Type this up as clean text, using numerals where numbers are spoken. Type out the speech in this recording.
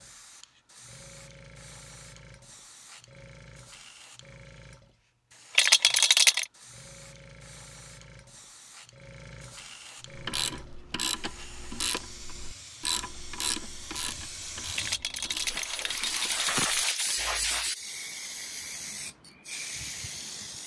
(no speech)